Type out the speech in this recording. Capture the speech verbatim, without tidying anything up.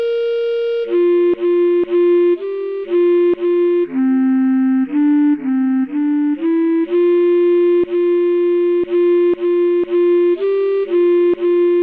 (no speech)